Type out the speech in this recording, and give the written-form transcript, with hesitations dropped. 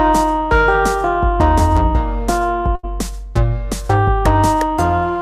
(no speech)